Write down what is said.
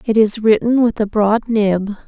It is written with a broad nib.